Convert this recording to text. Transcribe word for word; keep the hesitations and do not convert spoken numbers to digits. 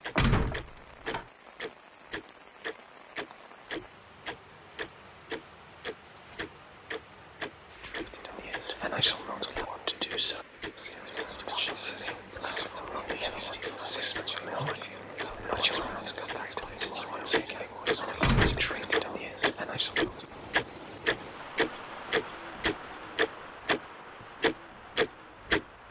Drifted in the end, and I shall not allow him to do so. Drifted in the end, and I shall not.